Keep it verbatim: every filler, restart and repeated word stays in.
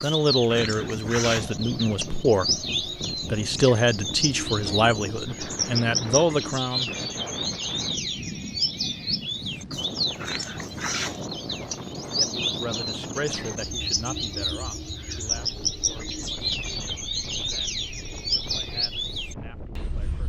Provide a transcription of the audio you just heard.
Then a little later it was realized that Newton was poor, that he still had to teach for his livelihood, and that though the crown... Yet it was rather disgraceful that he should not be better off. He laughed at the